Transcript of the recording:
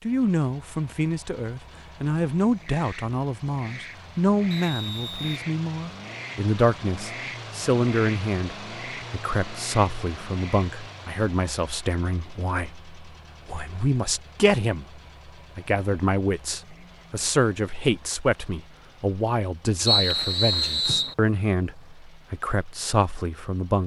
Do you know, from Venus to Earth, and I have no doubt on all of Mars, no man will please me more? In the darkness, cylinder in hand, I crept softly from the bunk. I heard myself stammering, Why, we must get him! I gathered my wits. A surge of hate swept me, a wild desire for vengeance. In hand, I crept softly from the bunk.